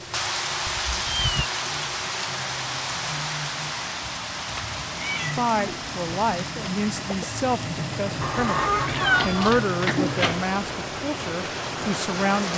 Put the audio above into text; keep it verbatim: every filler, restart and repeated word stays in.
Five for life against these self-confessed criminals and murderers with their mask of culture who surrounded